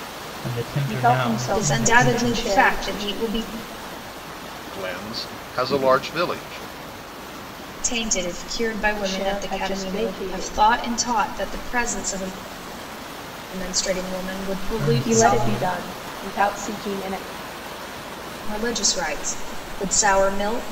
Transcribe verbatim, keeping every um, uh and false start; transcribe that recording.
And the timber he now is undoubtedly the fact that he will be... Glens has a large village. Tainted if cured by women at the Caterpillar, have thought and taught that the presence of a menstruating woman would pollute you let it be done, without seeking an religious rites, would sour milk,